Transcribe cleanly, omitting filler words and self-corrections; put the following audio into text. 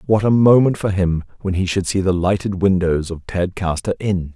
What a moment for him when he should see the lighted windows of Tadcaster Inn.